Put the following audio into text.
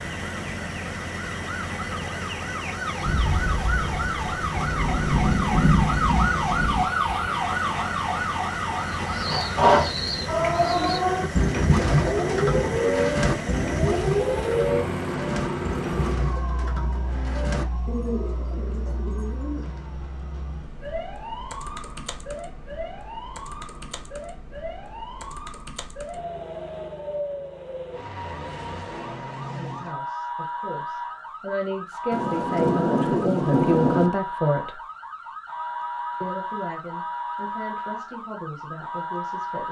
Of course, and I need scarcely say how much we all hope you will come back for it. Wheel of the wagon and plant rusty hobbles about the horse's fetlock.